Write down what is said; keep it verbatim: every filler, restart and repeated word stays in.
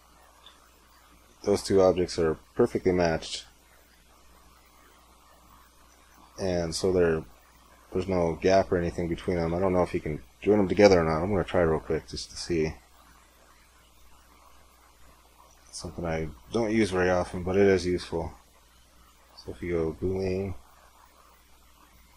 those two objects are perfectly matched, and so they're, there's no gap or anything between them. I don't know if you can join them together or not. I'm going to try real quick just to see. It's something I don't use very often, but it is useful. So if you go Boolean